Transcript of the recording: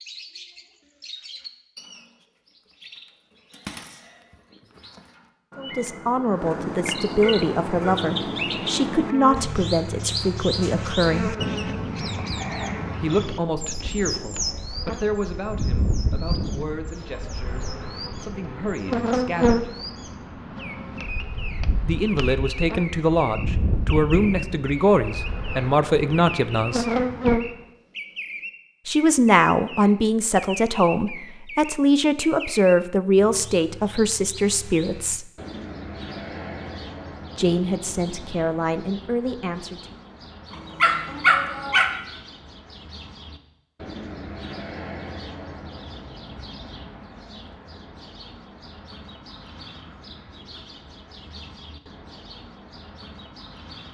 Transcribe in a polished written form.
Dishonorable to the stability of her lover, she could not prevent its frequently occurring. He looked almost cheerful, but there was about him, about his words and gestures, something hurried and scattered. The invalid was taken to the lodge, to a room next to Grigori's and Marfa Ignatievna's. She was now, on being settled at home, at leisure to observe the real state of her sister's spirits. Jane had sent Caroline an early answer to